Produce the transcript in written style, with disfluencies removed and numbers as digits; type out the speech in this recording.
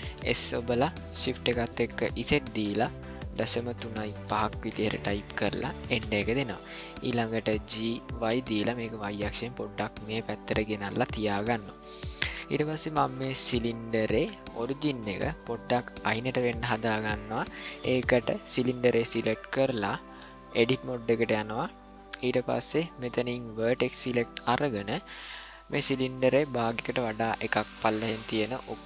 S ඔබලා shift එකත් එක්ක Z දීලා 0.35ක් විදිහට ටයිප් කරලා end එක දෙනවා. ඊළඟට GY දීලා මේක y අක්ෂයෙන් පොඩ්ඩක් මේ පැත්තට ගෙනල්ලා තියාගන්නවා. ඊට පස්සේ මම මේ සිලින්ඩරේ ඔරිජින් එක පොඩ්ඩක් අයිනට වෙන්න හදා ගන්නවා. ඒකට සිලින්ඩරේ සිලෙක්ට් කරලා edit mode එකට යනවා. ඊට පස්සේ මෙතනින් vertex select අරගෙන මේ සිලින්ඩරේ භාගයකට වඩා එකක් පල්ලෙහෙන් තියෙන